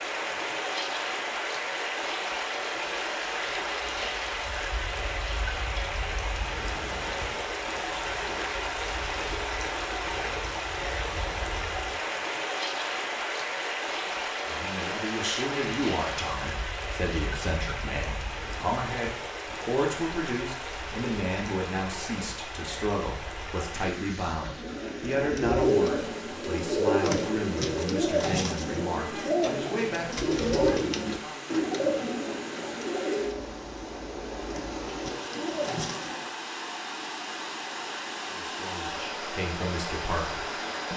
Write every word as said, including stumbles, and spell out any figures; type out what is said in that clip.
Assuming you are, Tommy, said the eccentric man. On ahead, cords were produced, and the man who had now ceased to struggle was tightly bound. He uttered not a word, but he smiled grimly when Mister Damon remarked, on his way back to the motor. Came from Mister Parker.